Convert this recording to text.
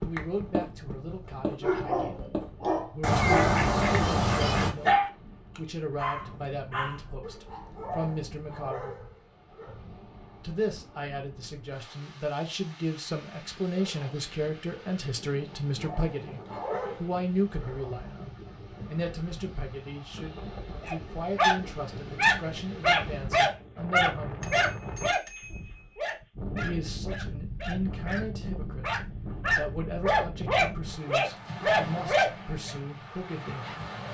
We rode back to her little cottage at Highgate, where we waited for the welcome note, which had arrived by that morning's post, from Mr. Micawber. To this I added the suggestion that I should give some explanation of his character and history to Mr. Peggotty, who I knew could be relied on, and that to Mr. Peggotty should be quietly entrusted the discretion of advancing another £100. He is such an incarnate hypocrite that whatever object he pursues, he must pursue crookedly.